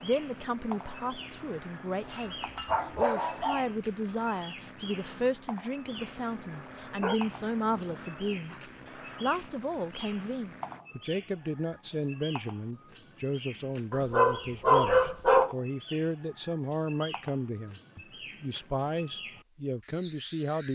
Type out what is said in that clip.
Then the company passed through it in great haste, all fired with a desire to be the first to drink of the fountain and win so marvelous a boon. Last of all came Veen. But Jacob did not send Benjamin, Joseph's own brother, with his brothers, for he feared that some harm might come to him. "You spies, you have come to see how